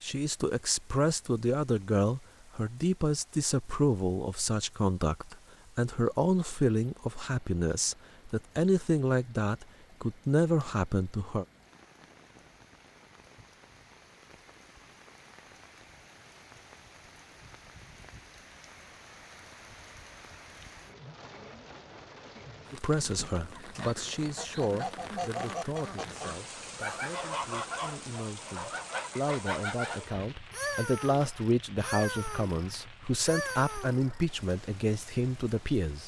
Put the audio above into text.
She is to express to the other girl her deepest disapproval of such conduct and her own feeling of happiness that anything like that could never happen to her. He presses her, but she is sure that the thought itself does not include any emotion. Louder on that account, and at last reached the House of Commons, who sent up an impeachment against him to the peers.